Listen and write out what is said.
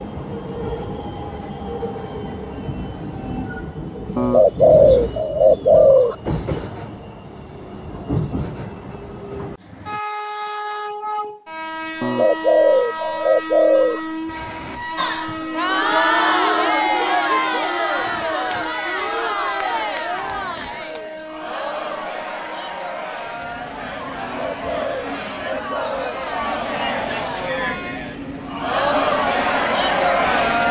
(no speech)